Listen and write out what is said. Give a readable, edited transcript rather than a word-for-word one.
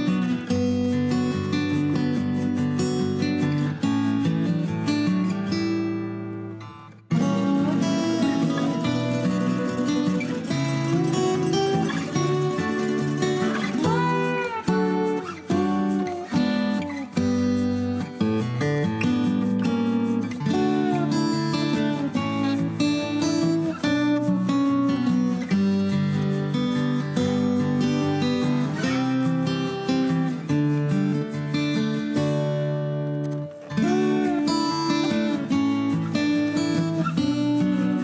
(no speech)